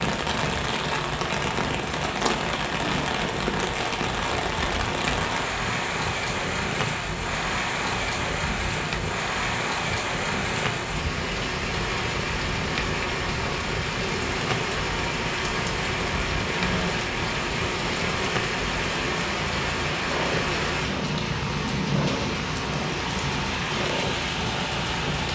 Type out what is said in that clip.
(no speech)